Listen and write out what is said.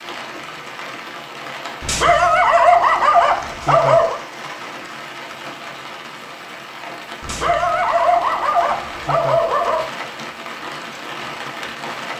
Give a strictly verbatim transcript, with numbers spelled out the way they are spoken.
(no speech)